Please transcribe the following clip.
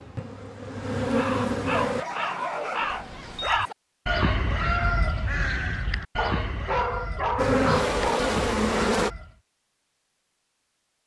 (no speech)